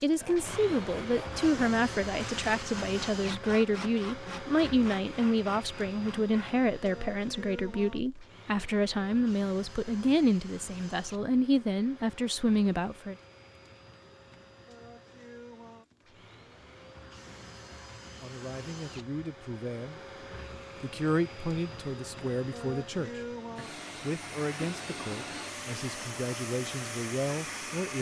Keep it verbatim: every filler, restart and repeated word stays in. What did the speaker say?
It is conceivable that two hermaphrodites attracted by each other's greater beauty might unite and leave offspring which would inherit their parents' greater beauty. After a time, the male was put again into the same vessel, and he then, after swimming about for On arriving at the Rue de Prouvaire, the curate pointed toward the square before the church, with or against the court, as his congratulations were well or ill